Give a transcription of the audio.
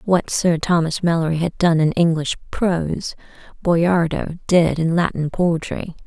What Sir Thomas Malory had done in English prose, Boiardo did in Latin poetry.